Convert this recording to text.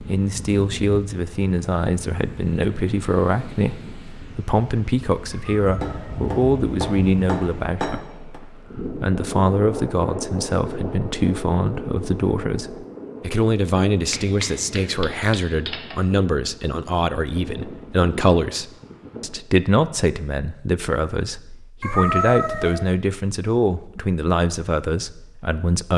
In the steel shields of Athena's eyes there had been no pity for Arachne. The pomp and peacocks of Hera were all that was really noble about her, and the father of the gods himself had been too fond of the daughters. I could only divine and distinguish that stakes were hazarded on numbers and on odd or even, and on colours. Did not say to men, live for others. He pointed out that there was no difference at all between the lives of others and one's own.